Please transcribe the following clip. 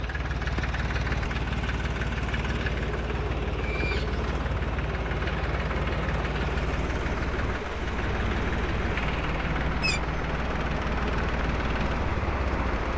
(no speech)